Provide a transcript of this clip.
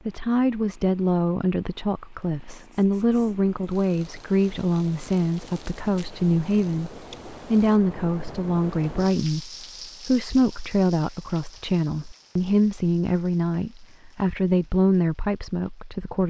The tide was dead low under the chalk cliffs, and the little wrinkled waves grieved along the sands up the coast to New Haven, and down the coast along grey Brighton, whose smoke trailed out across the channel, and hymn singing every night, after they'd blown their pipe smoke to the 1/4